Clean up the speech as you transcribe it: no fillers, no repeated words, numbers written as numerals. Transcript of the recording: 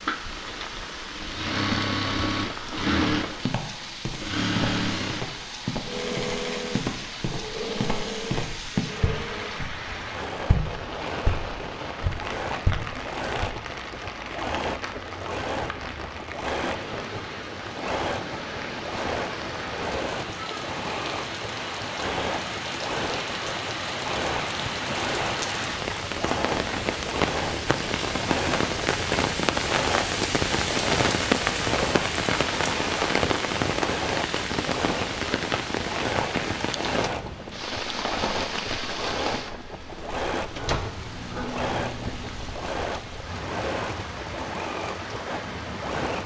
(no speech)